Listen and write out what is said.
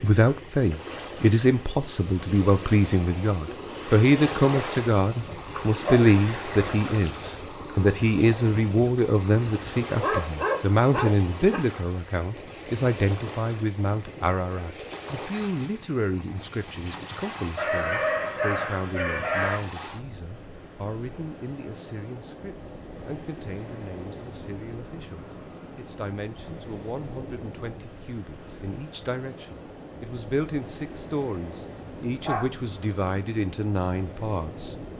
Without faith it is impossible to be well pleasing with God. For he that cometh to God must believe that he is, and that he is a rewarder of them that seek after him. The mountain in the biblical account is identified with Mount Ararat. The few literary inscriptions which come from this place, those found in the mound of Giza, are written in the Assyrian script and contain the names of Assyrian officials. Its dimensions were 120 cubits in each direction. It was built in 6 stories, each of which was divided into 9 parts.